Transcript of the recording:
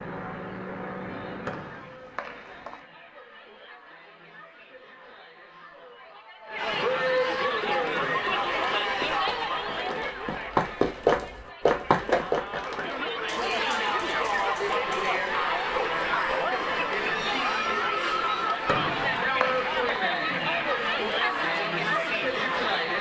(no speech)